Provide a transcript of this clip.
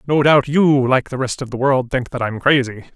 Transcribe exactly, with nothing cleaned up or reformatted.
No doubt you, like the rest of the world, think that I'm crazy.